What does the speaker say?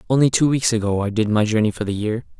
Only 2 weeks ago, I did my journey for the year.